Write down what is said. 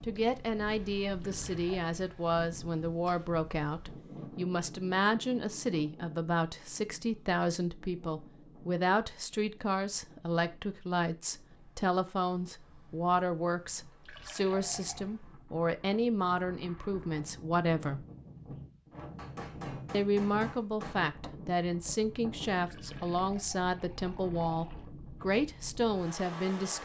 To get an idea of the city as it was when the war broke out, you must imagine a city of about 60,000 people, without streetcars, electric lights, telephones, water works, sewer system, or any modern improvements whatever. A remarkable fact that in sinking shafts alongside the temple wall, great stones have been discovered